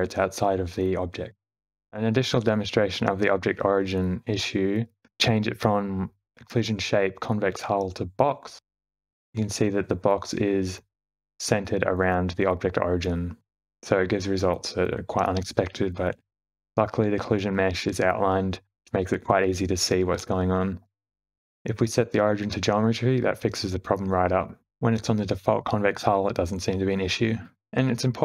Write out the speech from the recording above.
it's outside of the object. An additional demonstration of the object origin issue, change it from collision shape convex hull to box. You can see that the box is centered around the object origin. So it gives results that are quite unexpected, but luckily the collision mesh is outlined, which makes it quite easy to see what's going on. If we set the origin to geometry, that fixes the problem right up. When it's on the default convex hull, it doesn't seem to be an issue. And it's important